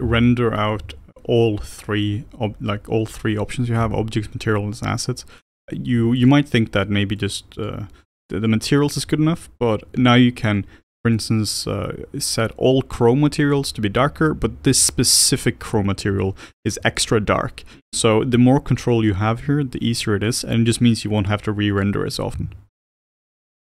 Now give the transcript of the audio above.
render out all three options you have: objects, materials, and assets. You might think that maybe just the materials is good enough, but now you can, for instance, set all chrome materials to be darker, but this specific chrome material is extra dark. So the more control you have here, the easier it is, and it just means you won't have to re-render as often.